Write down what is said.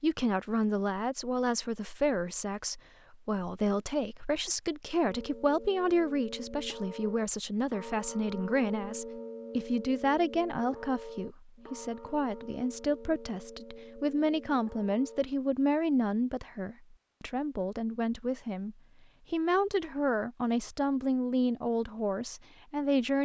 You can outrun the lads, while as for the fairer sex, well, they'll take precious good care to keep well beyond your reach, especially if you wear such another fascinating grin as, "If you do that again, I'll cuff you," he said quietly, and still protested, with many compliments, that he would marry none but her. She trembled and went with him. He mounted her on a stumbling lean old horse, and they journeyed